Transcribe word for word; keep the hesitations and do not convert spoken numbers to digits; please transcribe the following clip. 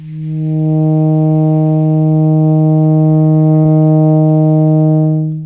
(no speech)